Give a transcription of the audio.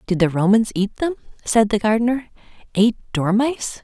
"Did the Romans eat them?" said the gardener. "Ate dormice?"